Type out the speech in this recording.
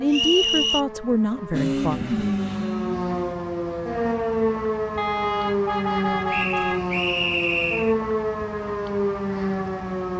Indeed, her thoughts were not very far.